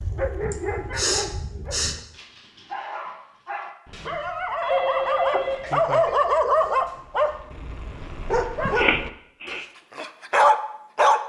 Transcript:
(no speech)